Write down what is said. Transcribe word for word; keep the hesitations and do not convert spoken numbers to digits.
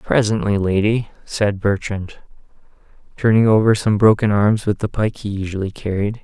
"Presently, lady," said Bertrand, turning over some broken arms with the pike he usually carried.